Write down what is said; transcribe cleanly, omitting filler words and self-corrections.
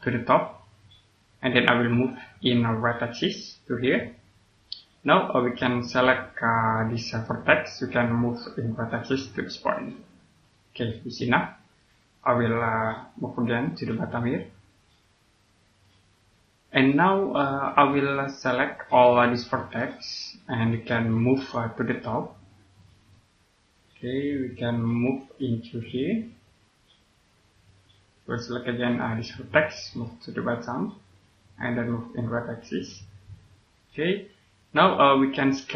to the top, and then I will move in a right axis to here. Now we can select this vertex. We can move in right axis to this point. Okay, this enough. I will move again to the bottom here. And now I will select all this vertex, and we can move to the top. Okay, we can move into here. We'll select again this vertex, move to the bottom, and then move in right axis. Okay, now we can scale